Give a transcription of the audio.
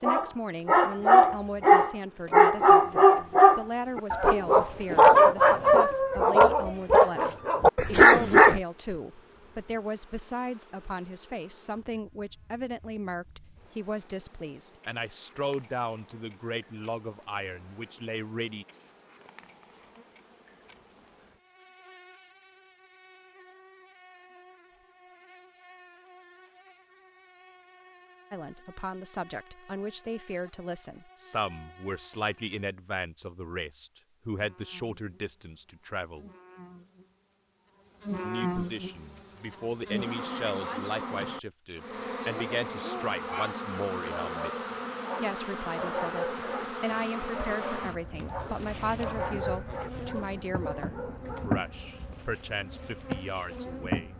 The next morning, when Lord Elmwood and Sandford met at breakfast, the latter was pale with fear for the success of Lady Elmwood's letter. The Earl was pale too, but there was besides upon his face something which evidently marked he was displeased. And I strode down to the great log of iron which lay ready upon the subject on which they feared to listen. Some were slightly in advance of the rest, who had the shorter distance to travel. New position before the enemy's shells likewise shifted and began to strike once more in our midst. Yes, replied Matilda, and I am prepared for everything but my father's refusal to my dear mother. Rush, perchance 50 yards away,